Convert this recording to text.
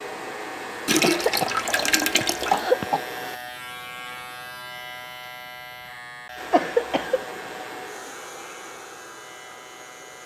(no speech)